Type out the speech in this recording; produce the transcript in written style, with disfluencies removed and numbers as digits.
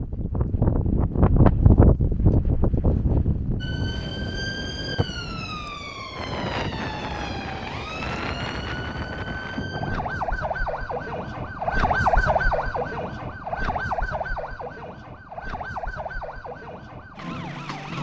(no speech)